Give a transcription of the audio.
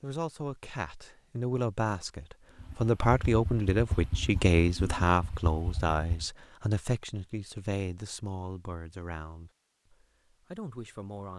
There was also a cat in a willow basket, from the partly opened lid of which she gazed with half-closed eyes, and affectionately surveyed the small birds around. I don't wish for more on